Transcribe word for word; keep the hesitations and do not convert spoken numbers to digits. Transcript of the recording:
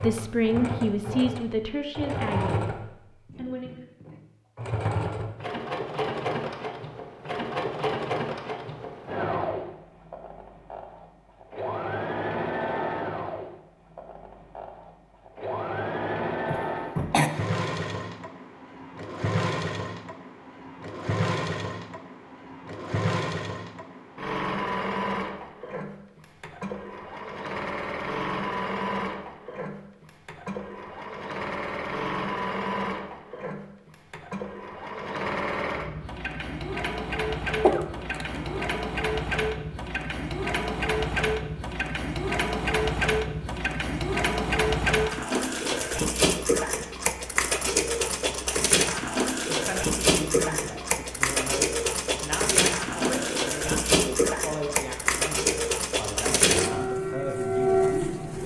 This spring, he was seized with a tertian agony, and when it